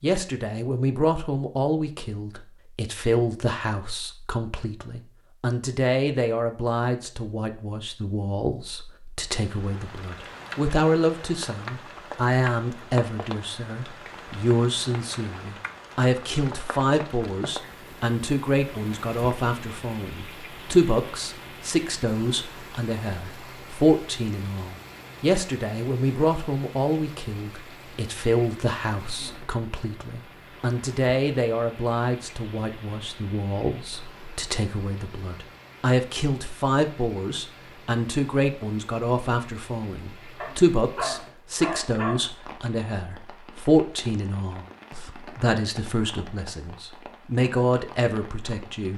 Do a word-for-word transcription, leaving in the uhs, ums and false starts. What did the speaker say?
Yesterday, when we brought home all we killed, it filled the house completely. And today they are obliged to whitewash the walls to take away the blood. With our love to Sam, I am ever, dear sir, yours sincerely. I have killed five boars, and two great ones got off after falling. Two bucks, six does, and a hare. Fourteen in all. Yesterday, when we brought home all we killed, it filled the house completely. And today they are obliged to whitewash the walls to take away the blood. I have killed five boars, and two great ones got off after falling. Two bucks, six does, and a hare. Fourteen in all. That is the first of blessings. May God ever protect you